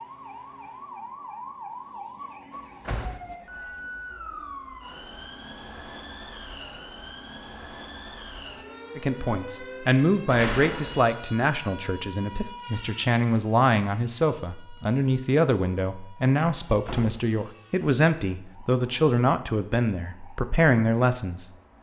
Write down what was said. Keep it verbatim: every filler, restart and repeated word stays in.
Points, and moved by a great dislike to national churches and episcopal. Mister Channing was lying on his sofa, underneath the other window, and now spoke to Mister Yorke. It was empty, though the children ought to have been there, preparing their lessons.